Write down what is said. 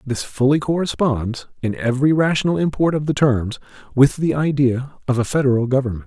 This fully corresponds, in every rational import of the terms, with the idea of a federal government.